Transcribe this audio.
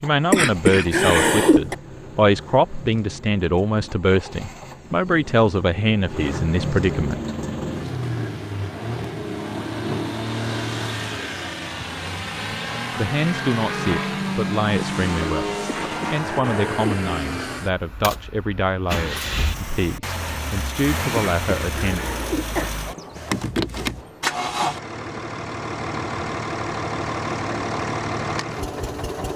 You may know when a bird is so afflicted, by his crop being distended almost to bursting. Mowbray tells of a hen of his in this predicament. The hens do not sit, but lay extremely well, hence one of their common names, that of Dutch everyday layers and peas, and stewed for the latter are tender.